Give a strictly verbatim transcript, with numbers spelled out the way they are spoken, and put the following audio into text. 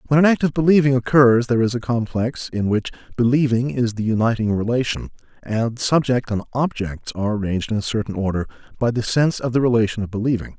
When an act of believing occurs, there is a complex in which believing is the uniting relation, and subject and objects are arranged in a certain order by the sense of the relation of believing.